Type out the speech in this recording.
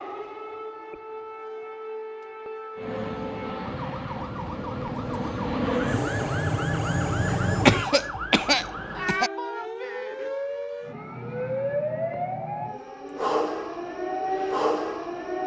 (no speech)